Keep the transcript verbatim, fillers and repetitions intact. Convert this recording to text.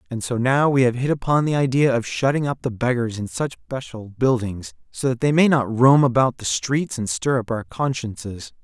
And so now we have hit upon the idea of shutting up the beggars in such special buildings, so that they may not roam about the streets and stir up our consciences.